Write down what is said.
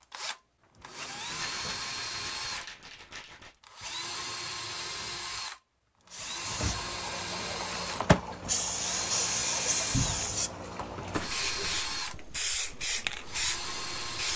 (no speech)